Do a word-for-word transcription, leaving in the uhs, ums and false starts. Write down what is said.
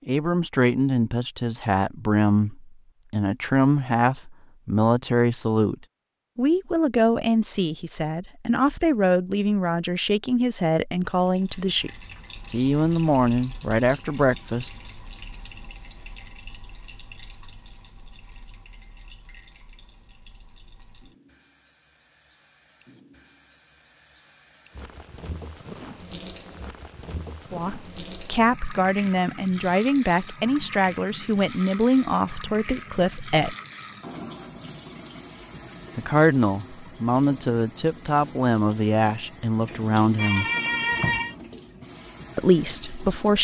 Abram straightened and touched his hat brim in a trim half-military salute. "We will go and see," he said, and off they rode, leaving Roger shaking his head and calling to the sheep. "See you in the morning, right after breakfast." Cap guarding them and driving back any stragglers who went nibbling off toward the cliff edge. The Cardinal mounted to the tip-top limb of the ash and looked around him. At least, before